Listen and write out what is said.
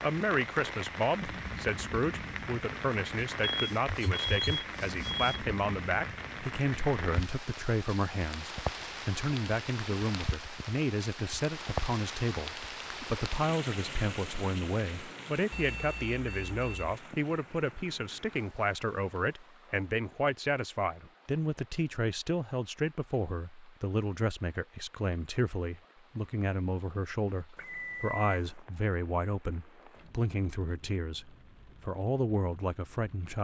"A Merry Christmas, Bob," said Scrooge, with an earnestness that could not be mistaken, as he clapped him on the back. He came toward her and took the tray from her hands, and turning back into the room with it, made as if to set it upon his table, but the piles of his pamphlets were in the way. But if he had cut the end of his nose off, he would have put a piece of sticking plaster over it, and been quite satisfied. Then with the tea tray still held straight before her, the little dressmaker exclaimed tearfully, looking at him over her shoulder, her eyes very wide open, blinking through her tears, for all the world like a frightened child.